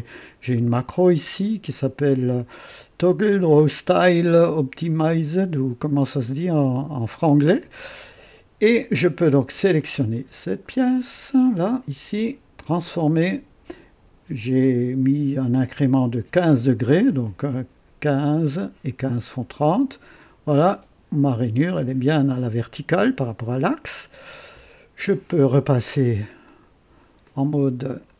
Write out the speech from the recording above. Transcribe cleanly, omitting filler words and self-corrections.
J'ai une macro ici qui s'appelle Toggle Draw Style Optimized, ou comment ça se dit en franglais. Et je peux donc sélectionner cette pièce, là, ici, transformer. J'ai mis un incrément de 15 degrés, donc 15 et 15 font 30. Voilà, ma rainure, elle est bien à la verticale par rapport à l'axe. Je peux repasser en mode